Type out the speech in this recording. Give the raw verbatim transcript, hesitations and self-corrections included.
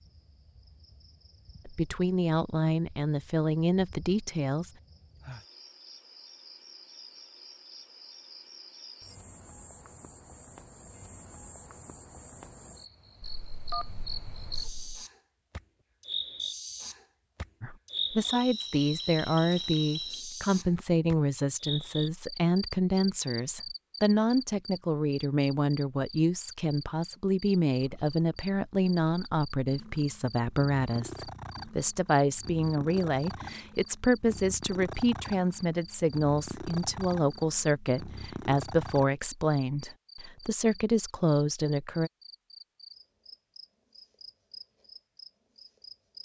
between the outline and the filling in of the details. Besides these, there are the compensating resistances and condensers. The non-technical reader may wonder what use can possibly be made of an apparently non-operative piece of apparatus. This device being a relay, its purpose is to repeat transmitted signals into a local circuit, as before explained. The circuit is closed and a current